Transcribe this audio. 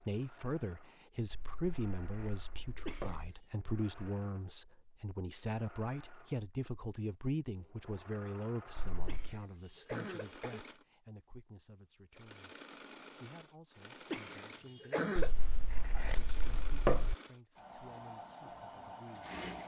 Nay, further, his privy member was putrefied and produced worms, and when he sat upright, he had a difficulty of breathing, which was very loathsome on account of the stench of his breath and the quickness of its return. He had also infections in his strength to almost 6 degrees.